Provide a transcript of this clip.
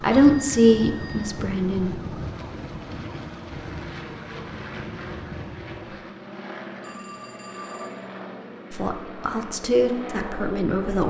I don't see Miss Brandon. For altitude, that apartment over the